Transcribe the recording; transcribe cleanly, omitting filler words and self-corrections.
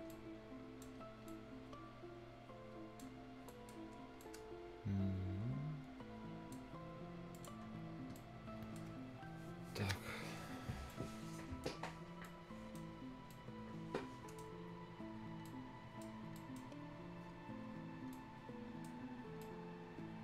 Так.